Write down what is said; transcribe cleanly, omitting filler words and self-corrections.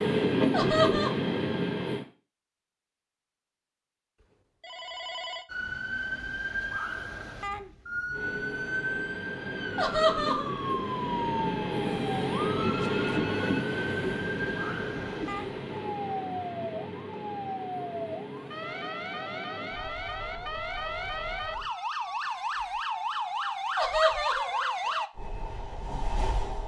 (no speech)